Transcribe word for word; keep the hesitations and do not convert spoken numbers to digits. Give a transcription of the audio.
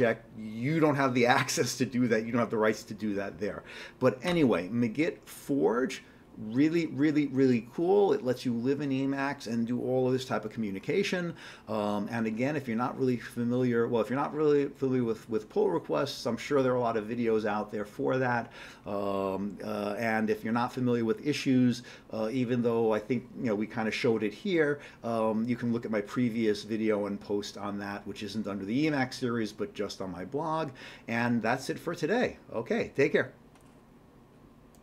You don't have the access to do that. You don't have the rights to do that there. But anyway, Magit Forge, really, really, really cool. It lets you live in Emacs and do all of this type of communication. Um, and again, if you're not really familiar, well, if you're not really familiar with, with pull requests, I'm sure there are a lot of videos out there for that. Um, uh, and if you're not familiar with issues, uh, even though I think, you know, we kind of showed it here, um, you can look at my previous video and post on that, which isn't under the Emacs series, but just on my blog. And that's it for today. Okay, take care.